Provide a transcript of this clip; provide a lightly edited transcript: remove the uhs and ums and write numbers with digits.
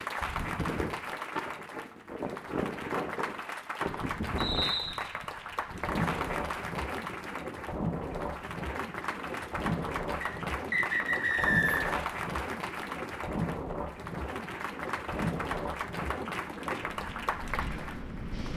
(no speech)